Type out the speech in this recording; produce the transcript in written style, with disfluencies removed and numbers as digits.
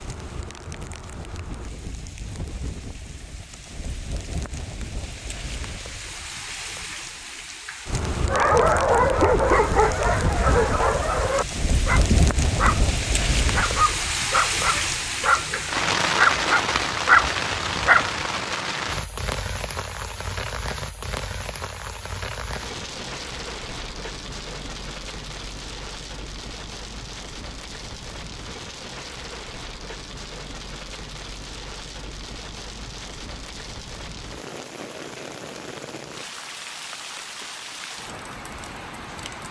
(no speech)